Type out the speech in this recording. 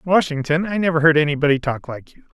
Washington, I never heard anybody talk like you.